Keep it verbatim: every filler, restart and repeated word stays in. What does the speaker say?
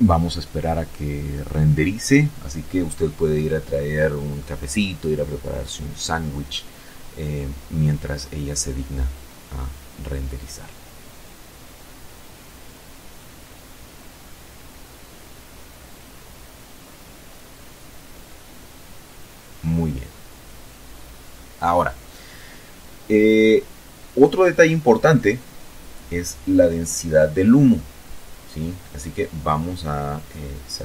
Vamos a esperar a que renderice, así que usted puede ir a traer un cafecito, ir a prepararse un sándwich eh, mientras ella se digna a renderizar. Muy bien. Ahora, eh, otro detalle importante es la densidad del humo, ¿sí? Así que vamos a eh,